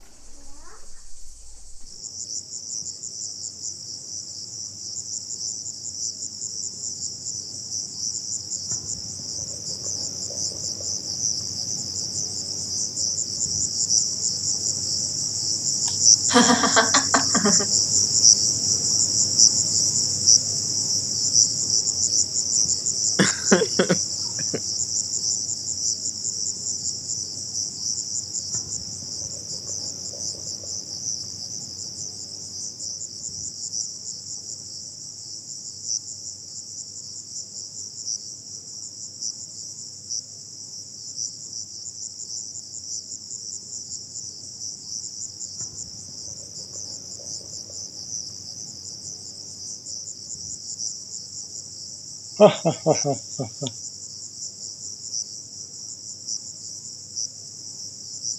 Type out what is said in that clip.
(no speech)